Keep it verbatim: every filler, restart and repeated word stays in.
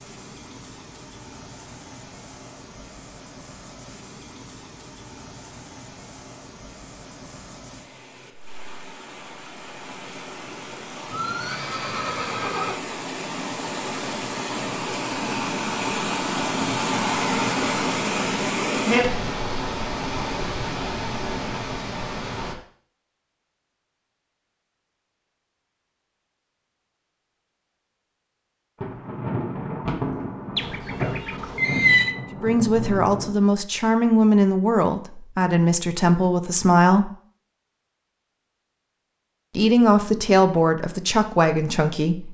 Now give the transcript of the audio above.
Def- She brings with her also the most charming woman in the world, added Mister Temple with a smile. Eating off the tailboard of the chuck wagon, Chunky,